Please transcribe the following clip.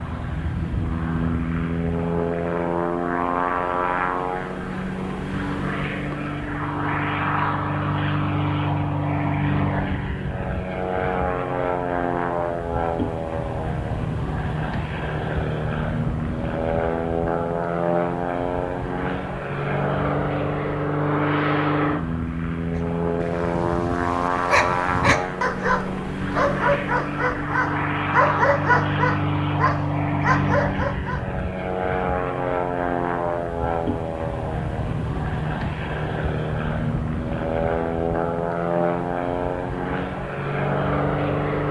(no speech)